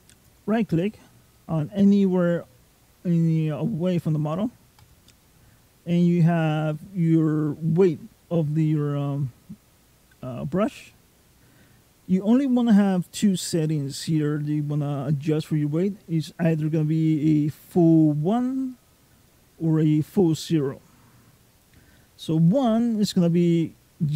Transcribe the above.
right click on anywhere away from the model, and you have your weight of your brush. You only want to have two settings here that you want to adjust for your weight. It's either going to be a full 1 or a full 0. So 1 is going to be